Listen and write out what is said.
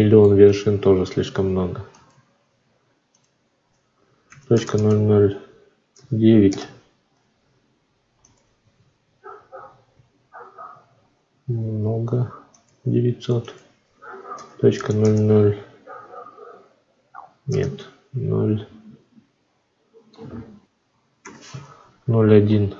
Миллион вершин тоже слишком много. Точка 009. Много. 900. Точка 00. Нет. 0. 01.